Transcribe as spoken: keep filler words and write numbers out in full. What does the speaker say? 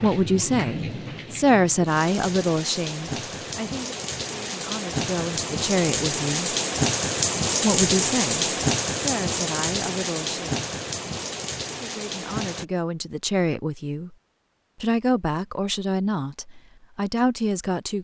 What would you say? Sir, said I, a little ashamed, I think it is an honor to go into the chariot with you. What would you say? Sir, said I, a little ashamed, it is a great honor to go into the chariot with you. Should I go back, or should I not? I doubt he has got too